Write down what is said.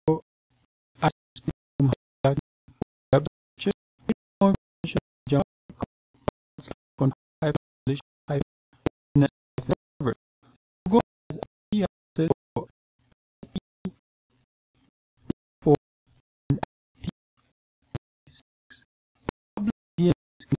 (no speech)